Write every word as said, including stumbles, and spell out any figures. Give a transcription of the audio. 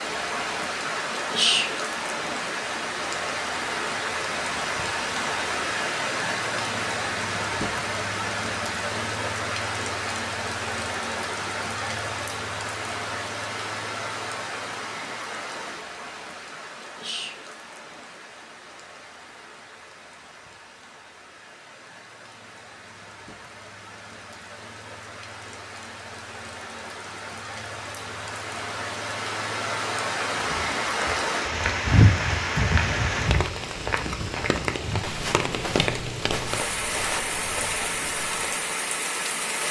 (no speech)